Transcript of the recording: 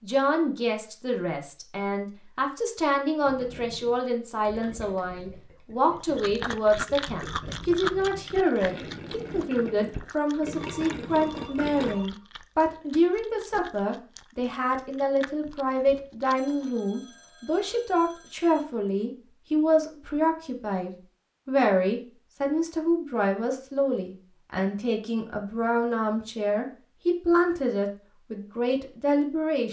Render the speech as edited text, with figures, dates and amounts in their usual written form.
John guessed the rest and, after standing on the threshold in silence a while, walked away towards the camp. He did not hear it, he concluded from her subsequent bearing. But during the supper they had in the little private dining room, though she talked cheerfully, he was preoccupied. "Very," said Mr. Hoopdriver slowly, and taking a brown armchair, he planted it with great deliberation